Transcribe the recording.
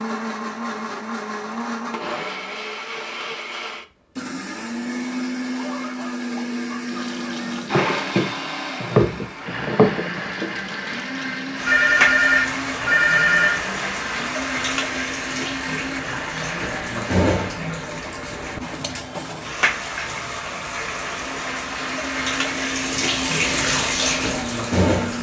(no speech)